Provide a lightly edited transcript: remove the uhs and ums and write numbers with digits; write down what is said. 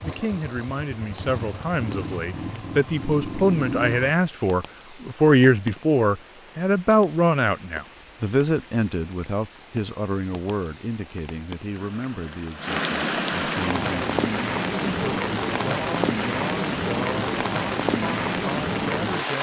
The king had reminded me several times of late that the postponement I had asked for 4 years before had about run out now. The visit ended without his uttering a word, indicating that he remembered the existence of King.